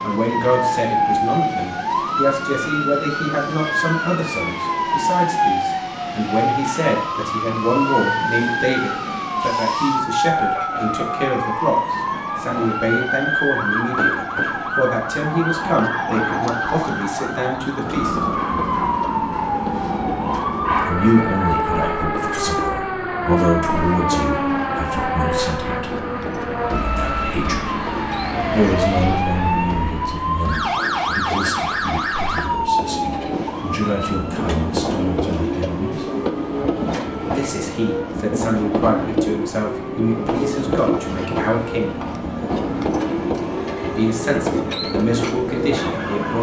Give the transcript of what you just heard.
And when God said it was none of them, he asked Jesse whether he had not some other sons besides these. And when he said that he had one more named David, but that he was a shepherd and took care of the flocks, Samuel bade them call him immediately, for that till he was come they could not possibly sit down to the feast. And you only could I hope for succor, although towards you I felt no sentiment, but that of hatred. There is not among the myriads of men that exist who would pity or succeed. And should I feel kindness towards my enemies? This is he, said Samuel quietly to himself, whom it pleases God to make our king. If he is sensible of the miserable condition he had brought